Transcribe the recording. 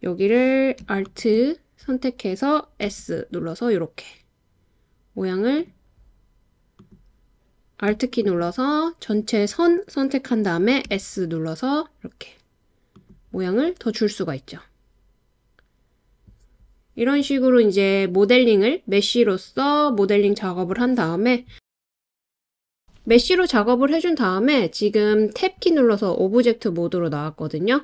여기를 Alt 선택해서 S 눌러서 이렇게 모양을 Alt키 눌러서 전체 선 선택한 다음에 S 눌러서 이렇게 모양을 더 줄 수가 있죠. 이런 식으로 이제 모델링을 메쉬로서 모델링 작업을 한 다음에 메쉬로 작업을 해준 다음에 지금 탭키 눌러서 오브젝트 모드로 나왔거든요.